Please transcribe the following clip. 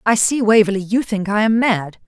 I see, Waverley, you think I am mad.